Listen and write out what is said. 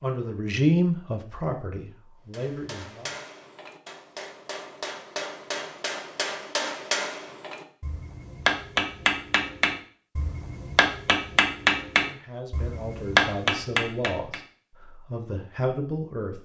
Under the regime of property, labor is not... has been altered by the civil laws of the habitable earth